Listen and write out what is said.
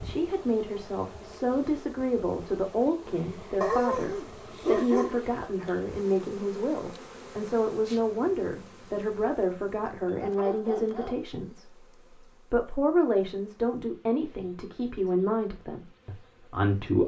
She had made herself so disagreeable to the old king, their father, that he had forgotten her in making his will, and so it was no wonder that her brother forgot her in writing his invitations. But poor relations don't do anything to keep you in mind of them. "Unto